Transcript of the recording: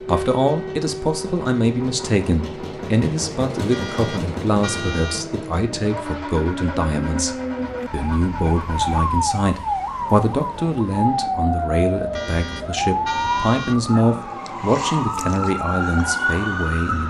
After all, it is possible I may be mistaken, and it is but a little copper and glass perhaps that I take for gold and diamonds. The new boat was like inside, while the doctor leaned on the rail at the back of the ship, pipe in his mouth, watching the Canary Islands fade away in the